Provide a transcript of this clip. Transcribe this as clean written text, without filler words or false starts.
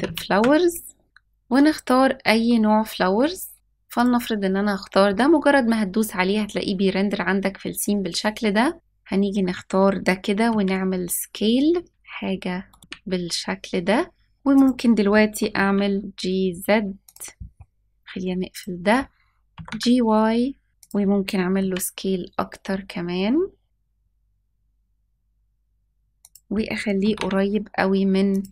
نكتب flowers ونختار أي نوع flowers. فلنفرض إن أنا هختار ده. مجرد ما هتدوس عليه هتلاقيه بيرندر عندك في السين بالشكل ده. هنيجي نختار ده كده ونعمل scale حاجة بالشكل ده. وممكن دلوقتي أعمل GZ، خلينا نقفل ده، GY، وممكن أعمل له scale أكتر كمان وأخليه قريب قوي من